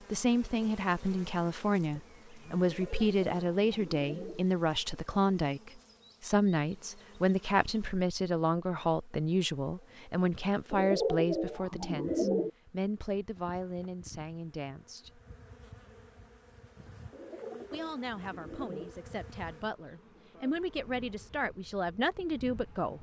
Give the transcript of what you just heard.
The same thing had happened in California, and was repeated at a later day in the rush to the Klondike. Some nights, when the captain permitted a longer halt than usual, and when campfires blazed before the tents, men played the violin and sang and danced. We all now have our ponies, except Tad Butler, and when we get ready to start we shall have nothing to do but go.